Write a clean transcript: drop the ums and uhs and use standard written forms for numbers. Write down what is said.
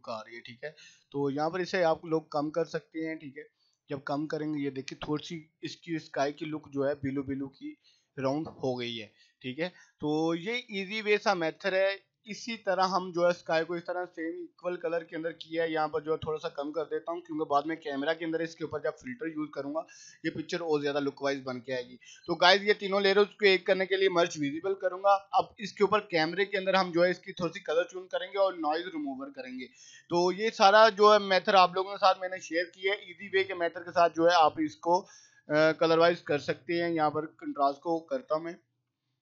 आ रही है, ठीक है। तो यहाँ पर इसे आप लोग कम कर सकते हैं, ठीक है। जब कम करेंगे ये देखिए थोड़ी सी इसकी स्काई की लुक जो है ब्लू की राउंड हो गई है, ठीक है। तो ये इजी वे सा मेथड है। इसी तरह हम जो है स्काई को इस तरह सेम इक्वल कलर के अंदर किया है। यहाँ पर जो है थोड़ा सा कम कर देता हूँ क्योंकि बाद में कैमरा के अंदर इसके ऊपर जब फिल्टर यूज करूंगा ये पिक्चर और ज्यादा लुक वाइज बन के आएगी। तो गाइज ये तीनों लेयर्स को एक करने के लिए मर्ज विजिबल करूंगा। अब इसके ऊपर कैमरे के अंदर हम जो है इसकी थोड़ी सी कलर चून करेंगे और नॉइज रिमूवर करेंगे। तो ये सारा जो है मेथड आप लोगों के साथ मैंने शेयर किया है। इजी वे के मेथड के साथ जो है आप इसको कलर वाइज कर सकते हैं। यहाँ पर कंट्रास्ट को करता हूँ मैं,